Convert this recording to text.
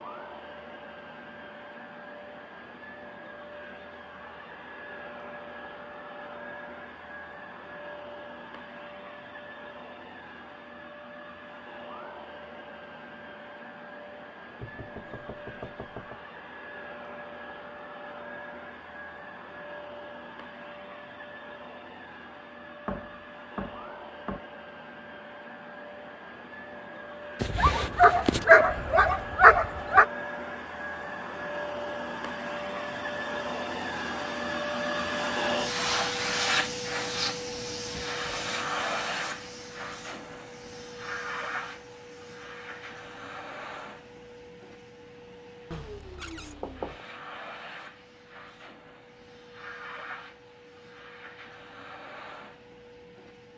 (no speech)